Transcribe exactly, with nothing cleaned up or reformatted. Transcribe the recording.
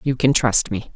You can trust me.